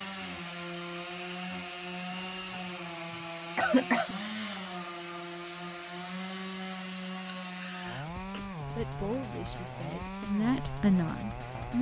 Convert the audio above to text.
But boldly she said, "And that anon."